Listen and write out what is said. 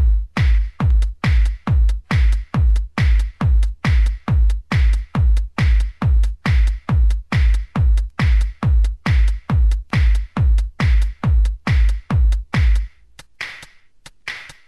(no speech)